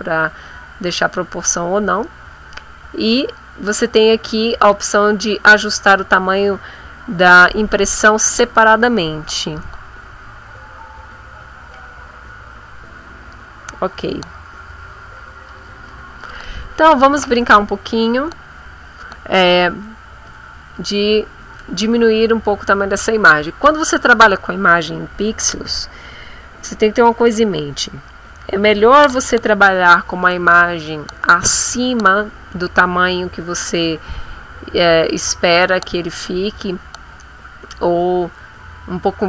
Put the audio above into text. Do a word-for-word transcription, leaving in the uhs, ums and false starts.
para deixar proporção ou não. E você tem aqui a opção de ajustar o tamanho da impressão separadamente. Ok. Então, vamos brincar um pouquinho é, de diminuir um pouco o tamanho dessa imagem. Quando você trabalha com a imagem em pixels, você tem que ter uma coisa em mente. É melhor você trabalhar com uma imagem acima do tamanho que você é, espera que ele fique, ou um pouco